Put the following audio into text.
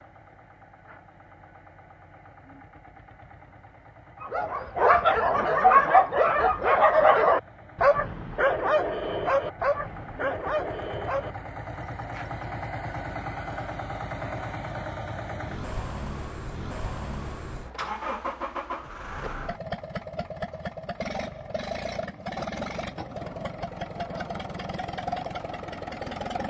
(no speech)